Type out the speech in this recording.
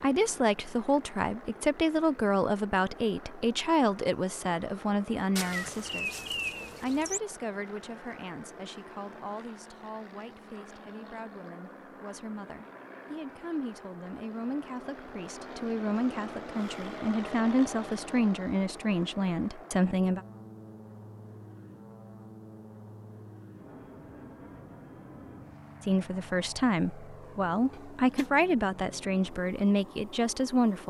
I disliked the whole tribe, except a little girl of about 8, a child, it was said, of one of the unmarried sisters. I never discovered which of her aunts, as she called all these tall, white-faced, heavy-browed women, was her mother. He had come, he told them, a Roman Catholic priest to a Roman Catholic country, and had found himself a stranger in a strange land. Something about seen for the first time. Well, I could write about that strange bird and make it just as wonderful